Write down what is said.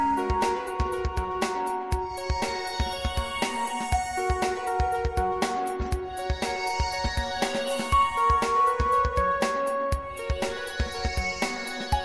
(no speech)